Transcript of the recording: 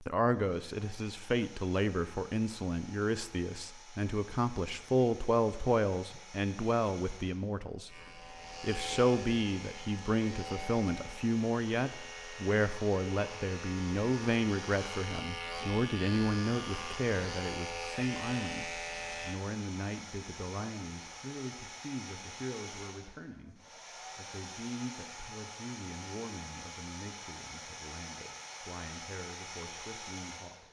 The Argos, it is his fate to labor for insolent Eurystheus, and to accomplish full 12 toils, and dwell with the immortals. If so be that he bring to fulfillment a few more yet, wherefore let there be no vain regret for him, nor did anyone note with care that it was the same island, nor in the night did the Dorians clearly perceive that the heroes were returning, but they deemed that Pelaginian warning of the Macrians had landed, flying terror before swift-winged hawks.